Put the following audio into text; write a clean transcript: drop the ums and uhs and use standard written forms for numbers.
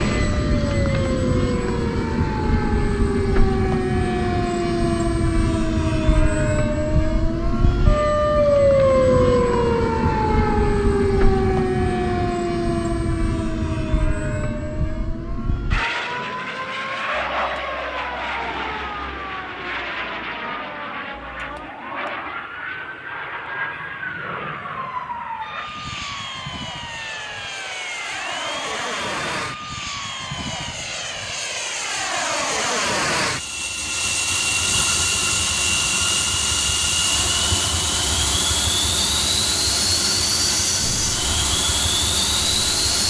(no speech)